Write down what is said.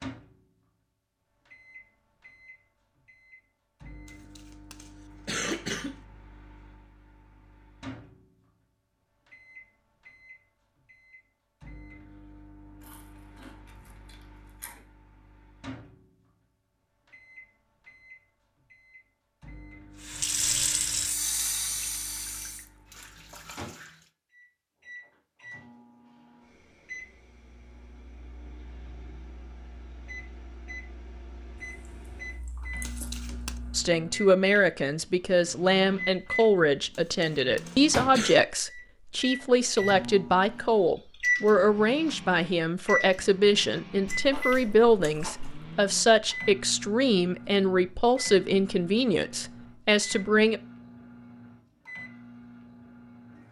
To Americans because Lamb and Coleridge attended it. These objects, chiefly selected by Cole, were arranged by him for exhibition in temporary buildings of such extreme and repulsive inconvenience as to bring